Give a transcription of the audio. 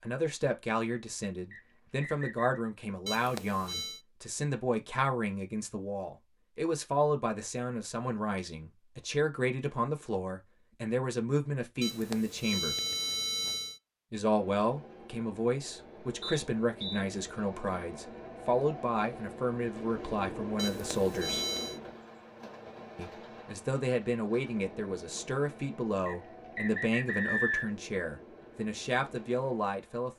Another step Galliard descended, then from the guardroom came a loud yawn, to send the boy cowering against the wall. It was followed by the sound of someone rising. A chair grated upon the floor, and there was a movement of feet within the chamber. "Is all well?" came a voice, which Crispin recognized as Colonel Pride's, followed by an affirmative reply from one of the soldiers. As though they had been awaiting it, there was a stir of feet below, and the bang of an overturned chair. Then a shaft of yellow light fell